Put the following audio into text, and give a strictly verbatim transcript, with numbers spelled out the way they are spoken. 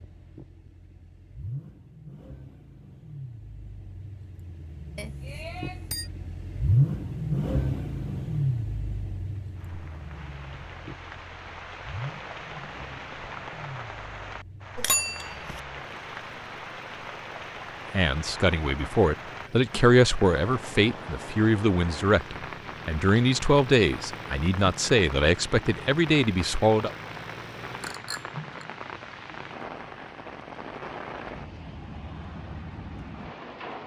And, scudding way before it, let it carry us wherever fate and the fury of the winds directed. And during these twelve days, I need not say that I expected every day to be swallowed up.